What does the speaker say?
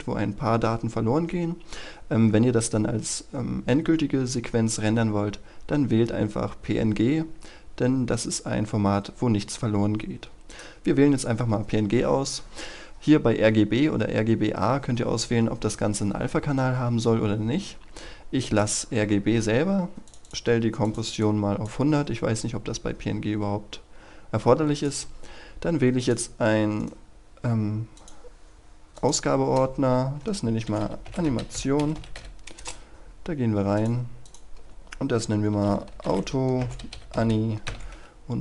wo ein paar Daten verloren gehen. Wenn ihr das dann als endgültige Sequenz rendern wollt, dann wählt einfach PNG, denn das ist ein Format, wo nichts verloren geht. Wir wählen jetzt einfach mal PNG aus. Hier bei RGB oder RGBA könnt ihr auswählen, ob das Ganze einen Alpha-Kanal haben soll oder nicht. Ich lasse RGB selber, stelle die Kompression mal auf 100. Ich weiß nicht, ob das bei PNG überhaupt erforderlich ist. Dann wähle ich jetzt einen Ausgabeordner, das nenne ich mal Animation. Da gehen wir rein und das nennen wir mal Auto Ani